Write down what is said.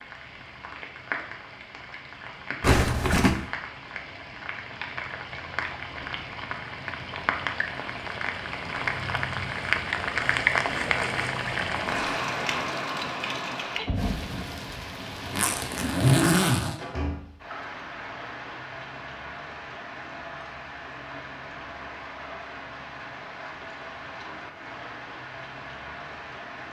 (no speech)